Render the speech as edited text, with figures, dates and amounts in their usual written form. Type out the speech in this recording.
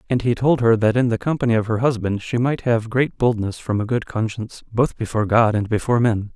And he told her that in the company of her husband she might have great boldness from a good conscience, both before God and before men.